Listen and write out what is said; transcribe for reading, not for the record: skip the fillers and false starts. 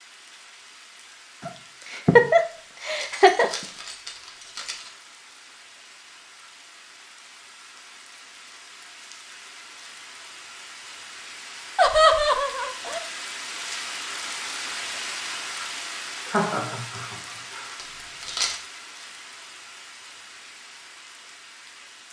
(no speech)